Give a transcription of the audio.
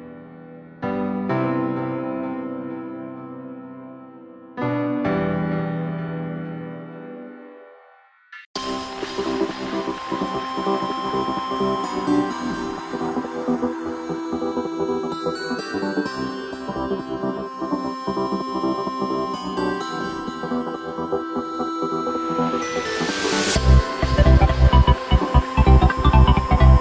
(no speech)